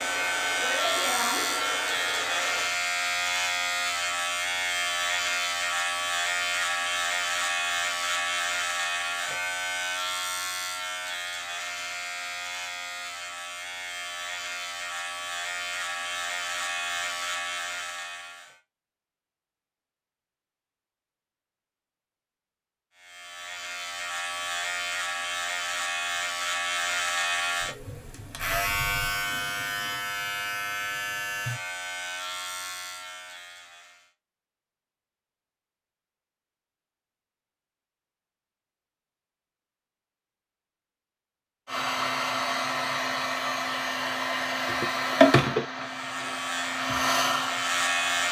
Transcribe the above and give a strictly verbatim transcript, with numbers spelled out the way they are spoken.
(no speech)